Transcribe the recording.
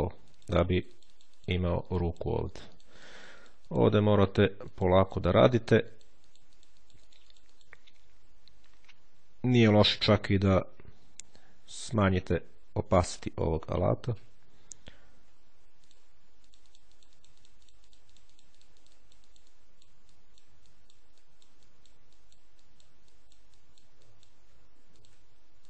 da bi imao ruku ovdje. Ovdje morate polako da radite. Nije loše čak i da smanjite opacity ovog alata.